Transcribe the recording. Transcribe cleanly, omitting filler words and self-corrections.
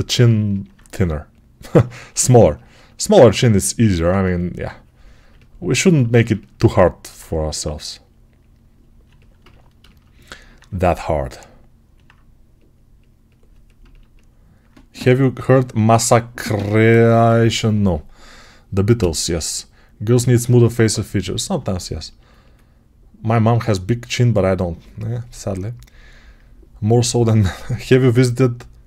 chin thinner. Smaller chin is easier. I mean, yeah, we shouldn't make it too hard for ourselves. That hard. Have you heard Massacration? No. The Beatles, yes. Girls need smoother facial features. Sometimes, yes. My mom has big chin, but I don't. Yeah, sadly. More so than... Have you visited